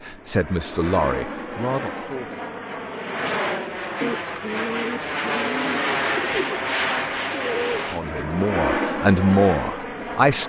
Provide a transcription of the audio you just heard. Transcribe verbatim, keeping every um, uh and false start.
said Mister Lorry, rather haughtily. On him more and more. I